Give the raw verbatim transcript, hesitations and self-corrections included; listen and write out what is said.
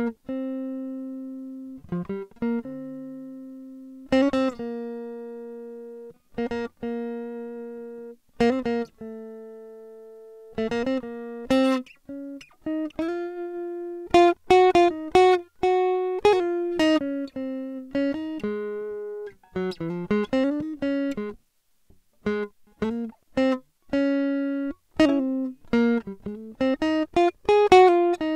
(no speech)